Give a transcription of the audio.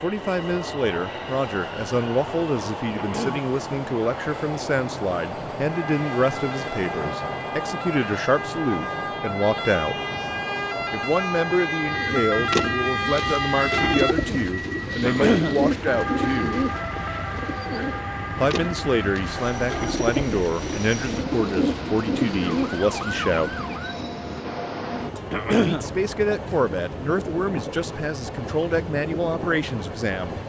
45 minutes later, Roger, as unruffled as if he'd been sitting listening to a lecture from the Soundslide, handed in the rest of his papers, executed a sharp salute, and walked out. If one member of the Unity fails, it will reflect on the marks of the other two, and they might be washed out, too. 5 minutes later, he slammed back the sliding door and entered the quarters of 42D with a lusty shout. Meet Space Cadet Korvatt. An Earthworm is just passed his control deck manual operations exam.